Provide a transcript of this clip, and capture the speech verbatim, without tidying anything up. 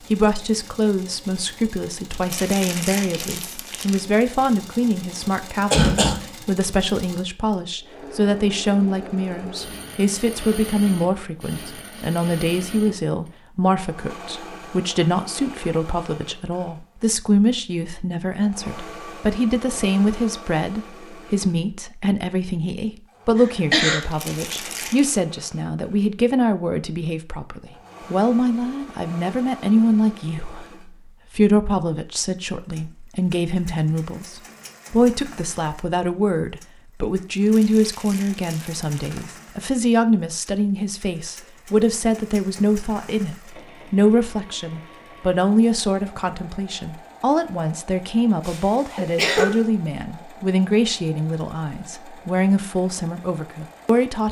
He brushed his clothes most scrupulously twice a day invariably, and was very fond of cleaning his smart cavaliers with a special English polish, so that they shone like mirrors. His fits were becoming more frequent, and on the days he was ill, Marfa cooked, which did not suit Fyodor Pavlovitch at all. The squeamish youth never answered, but he did the same with his bread, his meat, and everything he ate. But look here, Fyodor Pavlovitch, you said just now that we had given our word to behave properly. Well, my lad, I've never met anyone like you. Fyodor Pavlovitch said shortly, and gave him ten rubles. Boy took the slap without a word, but withdrew into his corner again for some days. A physiognomist studying his face would have said that there was no thought in it, no reflection, but only a sort of contemplation. All at once there came up a bald-headed, elderly man, with ingratiating little eyes, wearing a full summer overcoat. Before he taught